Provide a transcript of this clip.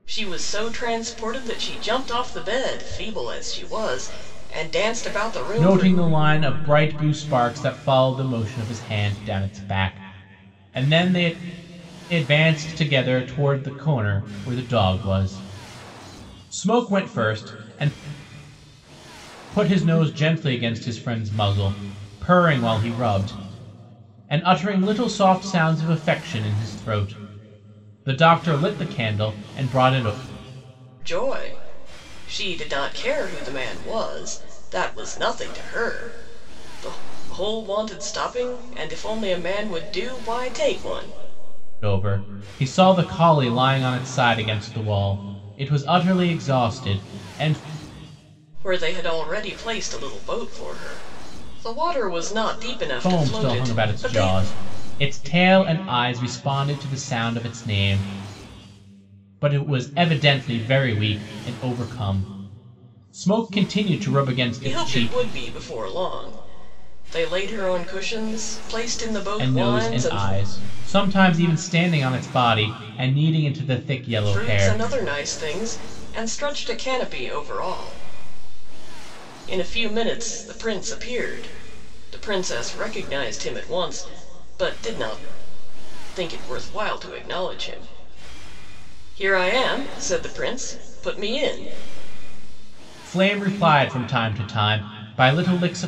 She was so transported that she jumped off the bed, feeble as she was, and danced about the room, noting the line of bright blue sparks that followed the motion of his hand down its back. And then they advanced together toward the corner where the dog was. Smoke went first and put his nose gently against his friend's muzzle, purring while he rubbed, and uttering little soft sounds of affection in his throat. The doctor lit the candle and brought it up. Joy. She did not care who the man was. That was nothing to her. The hole wanted stopping, and if only a man would do, why take one. Over. He saw the collie lying on its side against the wall. It was utterly exhausted, and where they had already placed a little boat for her. The water was not deep enough to float it. Foam still hung about its jaws. Its tail and eyes responded to the sound of its name, but it was evidently very weak and overcome. Smoke continued to rub against its cheek. He hoped it would be before long. They laid her on cushions, placed in the boat and nose and eyes, sometimes even standing on its body and kneading into the thick yellow hair. Fruits and other nice things, and stretched a canopy over all. In a few minutes the prince appeared. The princess recognized him at once, but did not think it worthwhile to acknowledge him. "Here I am," said the prince. "Put me in." Flame replied from time to time by little licks of